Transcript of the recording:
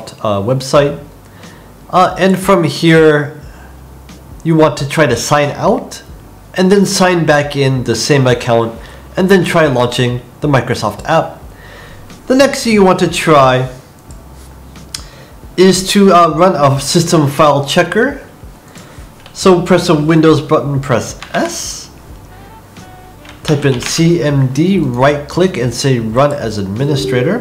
website. And from here, you want to try to sign out and then sign back in the same account and then try launching the Microsoft app. The next thing you want to try is to run a system file checker. So press the Windows button, press S, type in CMD, right click and say run as administrator.